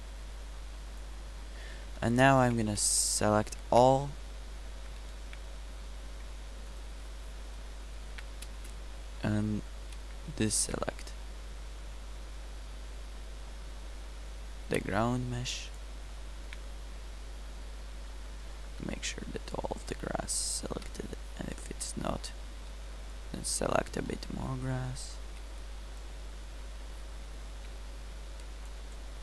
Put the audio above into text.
And now I'm going to select all and deselect the ground mesh. Make sure that all of the grass is selected, and if it's not, then select a bit more grass.